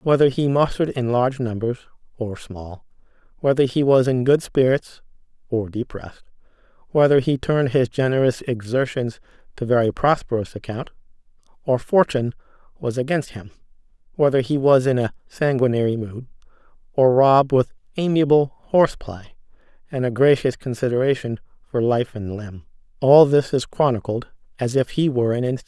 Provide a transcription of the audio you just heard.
whether he mustered in large numbers or small, whether he was in good spirits or depressed, whether he turned his generous exertions to very prosperous account, or fortune was against him, whether he was in a sanguinary mood, or robbed with amiable horseplay, and a gracious consideration for life and limb. All this is chronicled as if he were an